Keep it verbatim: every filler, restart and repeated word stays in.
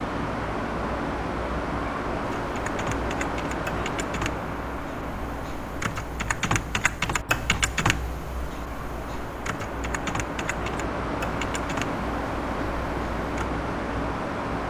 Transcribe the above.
(no speech)